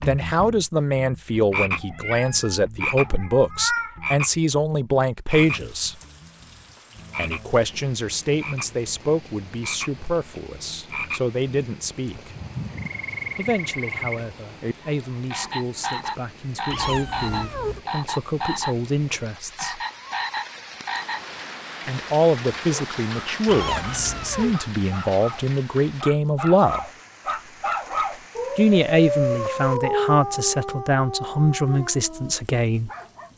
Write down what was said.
then how does the man feel when he glances at the open books and sees only blank pages? Any questions or statements they spoke would be superfluous, so they didn't speak. Eventually, however, Avonlea School slipped back into its old groove and took up its old interests. And all of the physically mature ones seemed to be involved in the great game of love. Junior Avonlea found it hard to settle down to humdrum existence again.